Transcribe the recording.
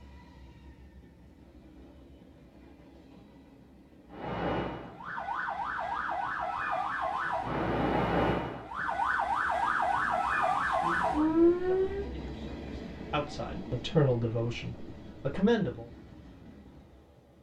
Outside maternal devotion, but commendable.